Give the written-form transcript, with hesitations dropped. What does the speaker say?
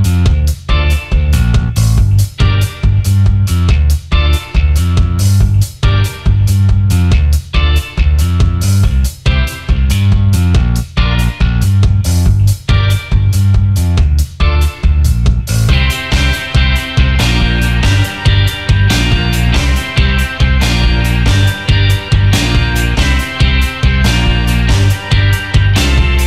(no speech)